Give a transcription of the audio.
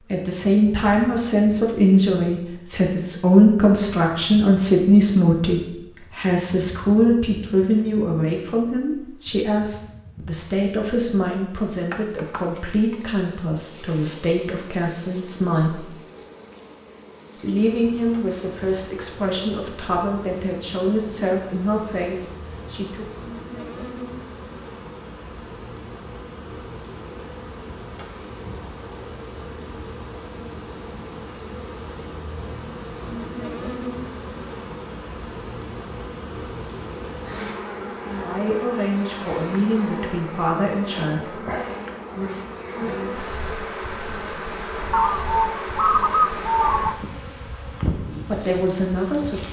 At the same time, her sense of injury set its own construction on Sydney's motive. Has his cruelty driven you away from him? She asked. The state of his mind presented a complete contrast to the state of Catherine's mind. Leaving him with the first expression of trouble that had shown itself in her face, she took arranged for a meeting between father and child. But there was another surprise.